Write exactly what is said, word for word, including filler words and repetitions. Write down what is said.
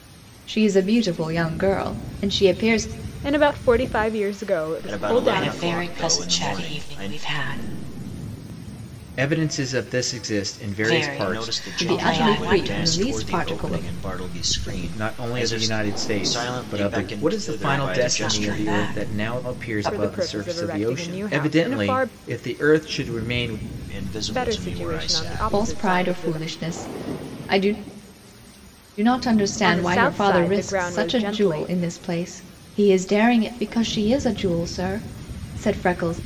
She is a beautiful young girl, and she appears... And about forty-five years ago, it was pulled down. A very pleasant chatty evening we've had. Evidences of this exist in various very parts. To be utterly free from the least particle of screen, not only of the United States, but of the... What is the final destiny of the Earth that now appears above the surface of the ocean? Evidently, if the Earth should remain invisible to me where I sat. False pride or foolishness. I do, do not understand why your father risks such a jewel in this place. He is daring it because she is a jewel, sir, said Freckles.